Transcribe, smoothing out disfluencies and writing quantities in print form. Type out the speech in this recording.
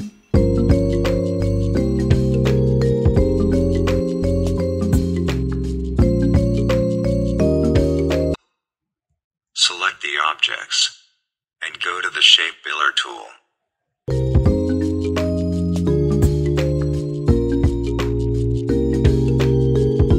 Select the objects and go to the Shape Builder tool.